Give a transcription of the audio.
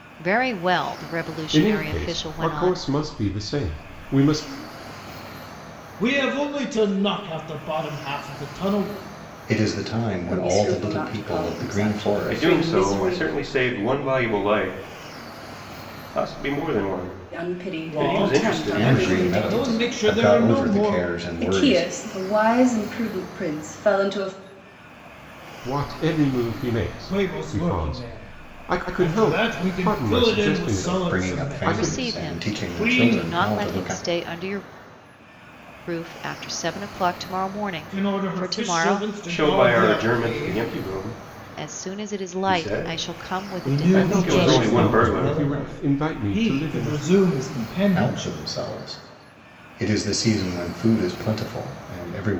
Very well, the revolutionary official went on. Our course must be the same. We have only to knock out the bottom half of the tunnel. It is the time when all the little people of the Green Forest... By doing so, I certainly saved one valuable life. Possibly more than one. Unpitied. Well, interested in the Green Meadows. I've got over the cares and worries. Achaeus, the wise and prudent prince, fell into a... Watch every move he makes. He falls. I could help. Pardon my suggesting bringing up families and teaching the children. Do not let him stay under your roof after 7 o'clock tomorrow morning. For tomorrow, shown by our adjournment to the empty room. As soon as it is light, I shall come with a different there was only one burglar. Invite me to live in resume his companions. Out of themselves. It is the season when food is plentiful and everyone